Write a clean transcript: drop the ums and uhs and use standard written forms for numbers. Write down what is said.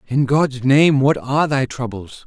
In God's name, what are thy troubles?